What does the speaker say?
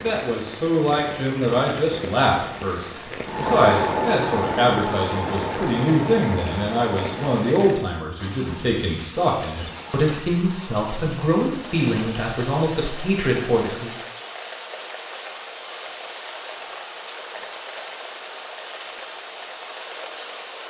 That was so like Jim that I just laughed first. Besides, that sort of advertising was a pretty new thing then, and I was one of the old-timers who didn't take any stock in it. Noticed in himself a growing feeling that was almost a hatred for the creature.